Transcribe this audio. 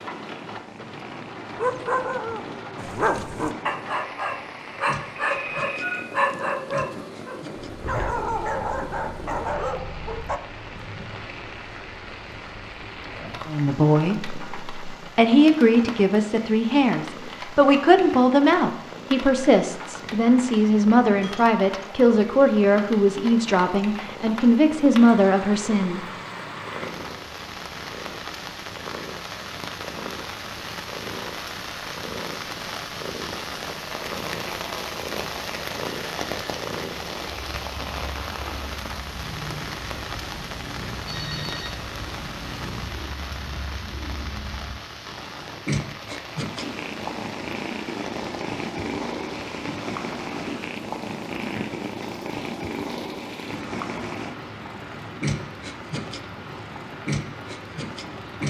The boy, and he agreed to give us the 3 hairs, but we couldn't pull them out. He persists, then sees his mother in private, kills a courtier who was eavesdropping, and convicts his mother of her sin.